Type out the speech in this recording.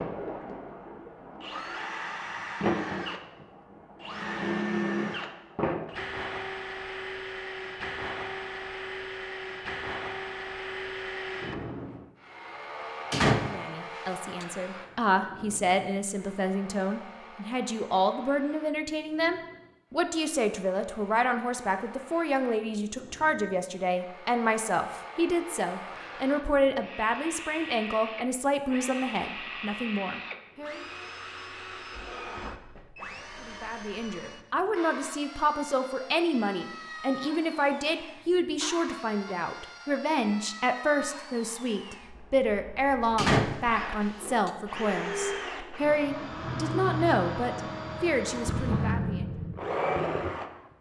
Elsie answered. "Ah," he said in a sympathizing tone. "And had you all the burden of entertaining them? What do you say, Travilla, to a ride on horseback with the 4 young ladies you took charge of yesterday, and myself?" He did so, and reported a badly sprained ankle and a slight bruise on the head. Nothing more. Harry? Pretty badly injured. I would not deceive Papa so for any money, and even if I did, he would be sure to find it out. Revenge, at first, though sweet, bitter, ere long, back on itself recoils. Harry did not know, but feared she was pretty badly injured.